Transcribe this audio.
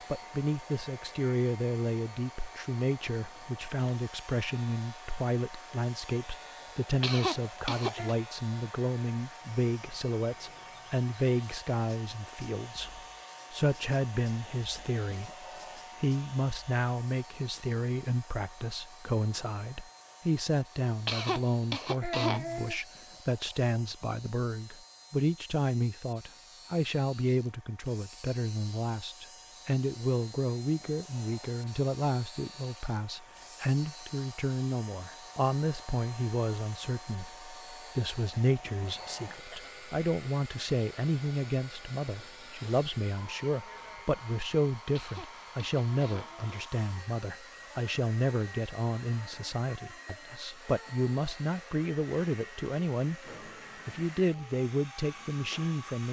but beneath this exterior there lay a deep true nature which found expression in twilit landscapes, the tenderness of cottage lights and the gloaming vague silhouettes and vague skies and fields. Such had been his theory. He must now make his theory and practice coincide. He sat down by the blown hawthorn bush that stands by the Burg, but each time he thought, I shall be able to control it better than the last, and it will grow weaker and weaker until at last it will pass and to return no more. On this point he was uncertain. This was nature's secret. I don't want to say anything against Mother. She loves me, I'm sure, but we're so different. I shall never understand Mother. I shall never get on in society. But you must not breathe a word of it to anyone. If you did, they would take the machine from me.